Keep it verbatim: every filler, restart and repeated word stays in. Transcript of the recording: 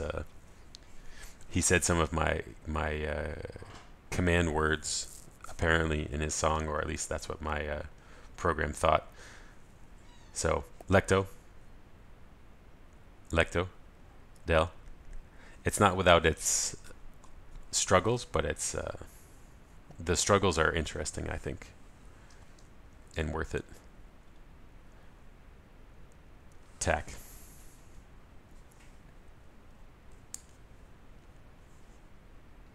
uh, he said some of my my uh, command words apparently in his song, or at least that's what my uh, program thought. So lecto, lecto, del. It's not without its struggles, but it's uh, the struggles are interesting, I think, and worth it. Tac.